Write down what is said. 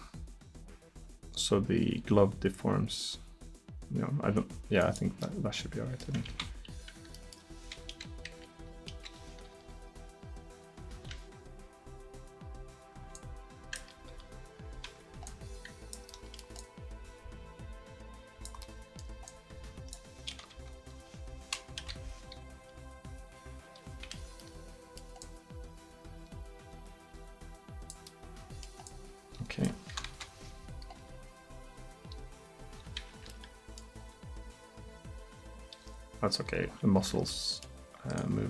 so the glove deforms. You know, I think that should be alright. I think. Okay. That's okay. The muscles move